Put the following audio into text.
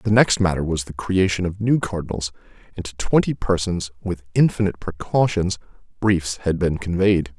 The next matter was the creation of new cardinals, and to 20 persons with infinite precautions briefs had been conveyed.